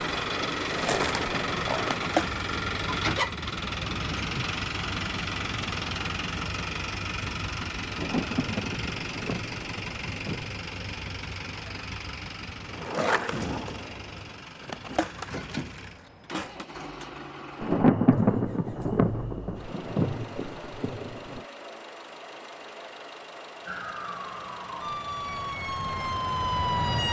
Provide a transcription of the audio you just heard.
(no speech)